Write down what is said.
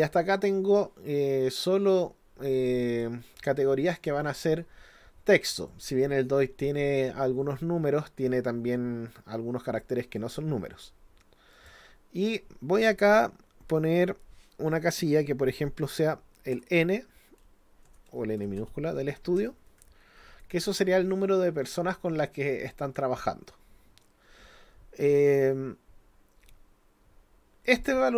Y hasta acá tengo solo categorías que van a ser texto. Si bien el DOI tiene algunos números, tiene también algunos caracteres que no son números. Y voy acá a poner una casilla que por ejemplo sea el N o el N minúscula del estudio, que eso sería el número de personas con las que están trabajando. Este valor